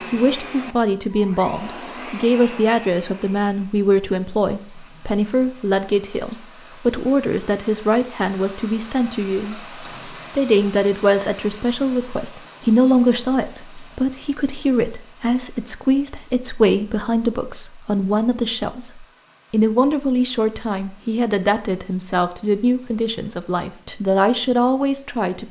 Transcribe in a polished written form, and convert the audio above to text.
He wished his body to be embalmed. He gave us the address of the man we were to employ, Pennifer, Ludgate Hill, with orders that his right hand was to be sent to you, stating that it was at your special request. He no longer saw it, but he could hear it as it squeezed its way behind the books on one of the shelves. In a wonderfully short time he had adapted himself to the new conditions of life, that I should always try to